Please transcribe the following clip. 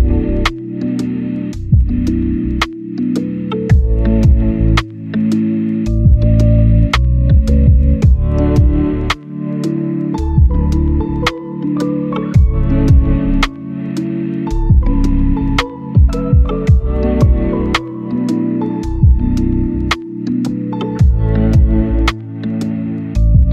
(no speech)